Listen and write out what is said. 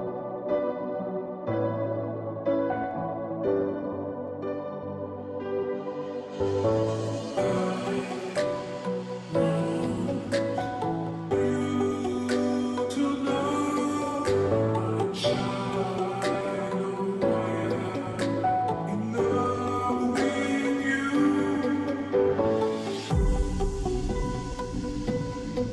(no speech)